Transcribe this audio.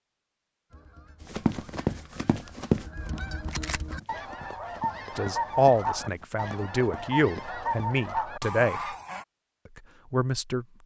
Does all the snake family do it, you and me, today? Where Mr.